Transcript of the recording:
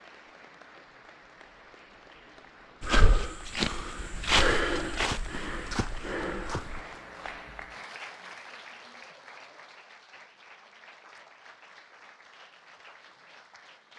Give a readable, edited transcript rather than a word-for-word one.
(no speech)